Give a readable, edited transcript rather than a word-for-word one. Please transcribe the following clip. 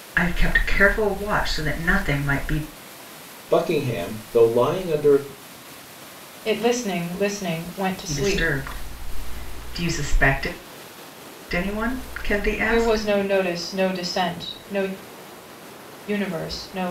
I had kept a careful watch so that nothing might be. Buckingham, though lying under it, listening, went to sleep. Disturbed. Do you suspect it? Anyone? Kennedy asked. There was no notice, no dissent, no universe, no